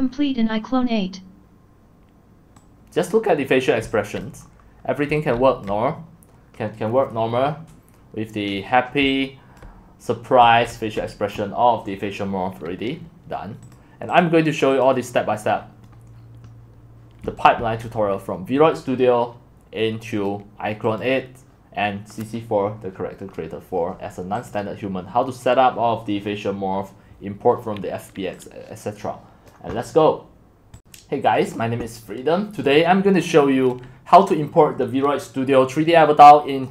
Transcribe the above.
Complete in iClone 8. Just look at the facial expressions. Everything can work normal. Can work normal with the happy, surprised facial expression of the facial morph already done. And I'm going to show you all this step by step. The pipeline tutorial from Vroid Studio into iClone 8 and CC4, the Character Creator 4, as a non-standard human. How to set up all of the facial morph, import from the FBX, etc. And let's go. Hey guys, my name is Freedom. Today I'm going to show you how to import the Vroid Studio 3D avatar in